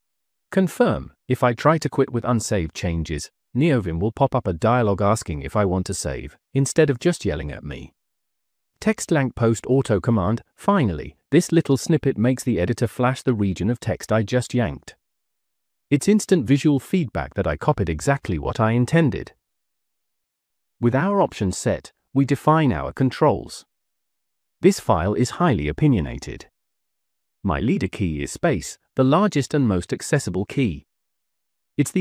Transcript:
Confirm. If I try to quit with unsaved changes, Neovim will pop up a dialog asking if I want to save, instead of just yelling at me. TextLang Post Auto command. Finally, this little snippet makes the editor flash the region of text I just yanked. It's instant visual feedback that I copied exactly what I intended. With our options set, we define our controls. This file is highly opinionated. My leader key is space, the largest and most accessible key. It's the